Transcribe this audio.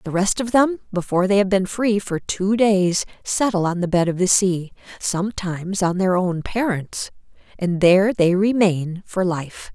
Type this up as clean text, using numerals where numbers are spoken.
The rest of them, before they have been free for 2 days, settle on the bed of the sea, sometimes on their own parents, and there they remain for life.